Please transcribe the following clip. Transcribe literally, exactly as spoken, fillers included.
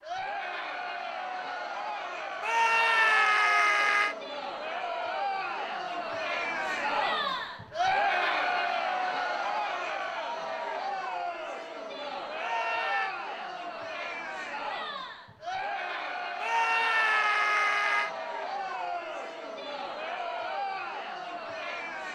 (no speech)